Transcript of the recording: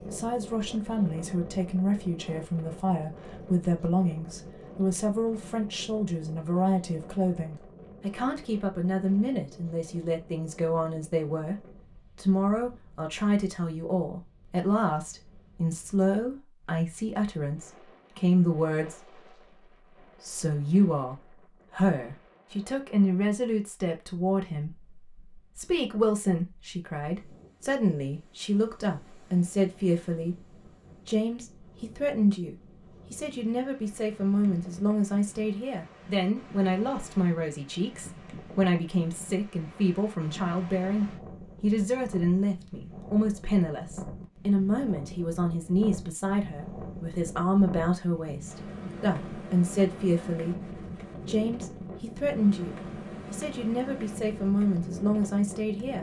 Besides Russian families who had taken refuge here from the fire with their belongings, there were several French soldiers in a variety of clothing. I can't keep up another minute unless you let things go on as they were. Tomorrow I'll try to tell you all. At last, in slow, icy utterance, came the words, "So you are her." She took an irresolute step toward him. "Speak, Wilson," she cried. Suddenly she looked up and said fearfully, "James, he threatened you. He said you'd never be safe a moment as long as I stayed here. Then, when I lost my rosy cheeks, when I became sick and feeble from childbearing, he deserted and left me, almost penniless." In a moment he was on his knees beside her, with his arm about her waist, and said fearfully, "James, he threatened you. He said you'd never be safe a moment as long as I stayed here.